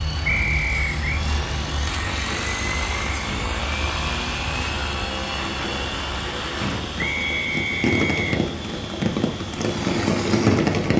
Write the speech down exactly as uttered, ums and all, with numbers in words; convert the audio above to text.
(no speech)